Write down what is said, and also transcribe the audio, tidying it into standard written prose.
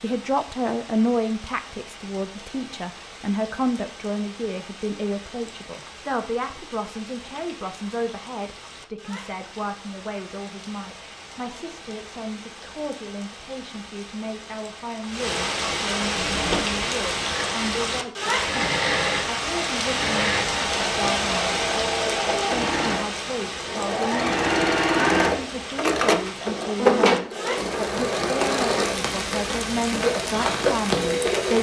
She had dropped her annoying tactics toward the teacher, and her conduct during the year had been irreproachable. "There'll be apple blossoms and cherry blossoms overhead," Dickon said, working away with all his might. "My sister extends a cordial invitation for you to make our home room and your right to I heard you listening to the garden had fruit while the blueberries and blue notes, but which they were such as members of that family, they